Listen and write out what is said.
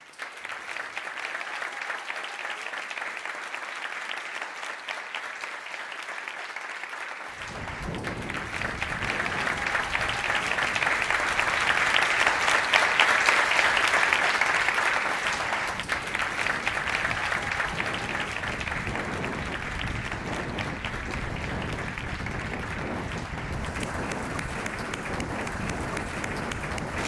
(no speech)